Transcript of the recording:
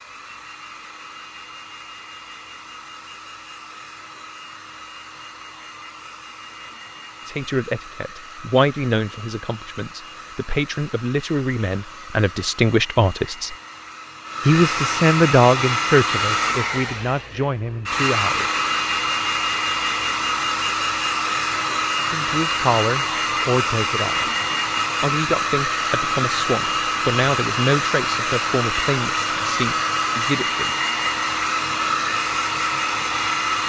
Dictator of etiquette, widely known for his accomplishments, the patron of literary men and of distinguished artists. He was to send the dog in search of us if we did not join him in 2 hours. Into his collar, or take it off. Ugly Duckling had become a swamp, for now there was no trace of her former plainness to see exhibit.